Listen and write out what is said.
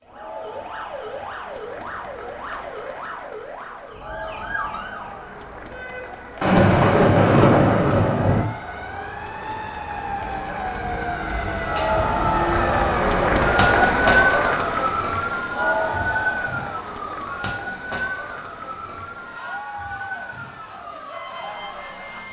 (no speech)